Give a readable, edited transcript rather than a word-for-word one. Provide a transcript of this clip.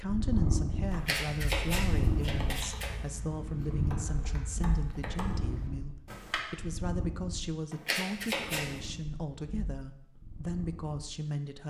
Countenance and hair have rather a flowery appearance, as though from living in some transcendent vegetative milk. It was rather because she was a tragic creation altogether, than because she mended her